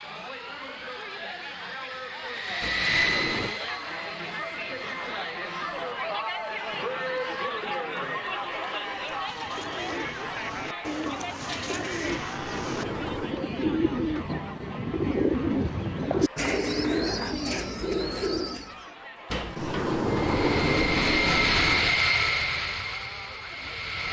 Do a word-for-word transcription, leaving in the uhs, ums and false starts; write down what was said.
(no speech)